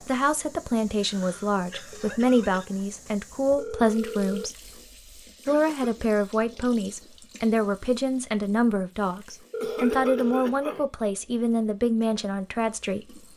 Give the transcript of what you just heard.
The house at the plantation was large, with many balconies and cool, pleasant rooms. Laura had a pair of white ponies, and there were pigeons and a number of dogs, and thought it a more wonderful place even than the big mansion on Tradd Street,